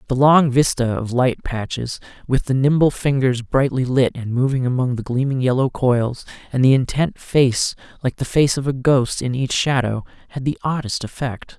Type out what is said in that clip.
The long vista of light patches, with the nimble fingers brightly lit and moving among the gleaming yellow coils, and the intent face, like the face of a ghost in each shadow, had the oddest effect.